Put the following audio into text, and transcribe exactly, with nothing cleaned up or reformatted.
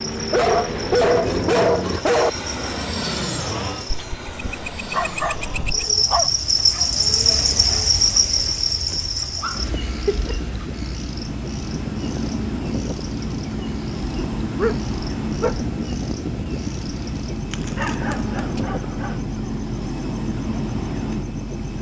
(no speech)